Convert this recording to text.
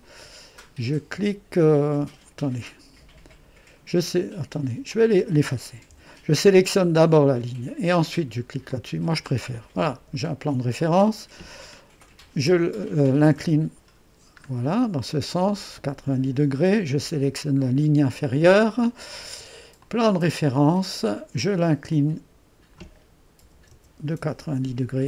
Je clique... attendez. Attendez, je vais l'effacer. Je sélectionne d'abord la ligne et ensuite je clique là-dessus. Moi, je préfère. Voilà, j'ai un plan de référence. Je l'incline, voilà, dans ce sens, 90 degrés. Je sélectionne la ligne inférieure. Plan de référence, je l'incline de 90 degrés.